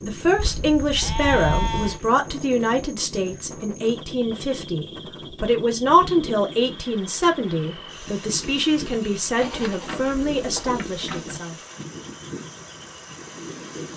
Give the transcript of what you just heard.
The first English sparrow was brought to the United States in 1850, but it was not until 1870 that the species can be said to have firmly established itself.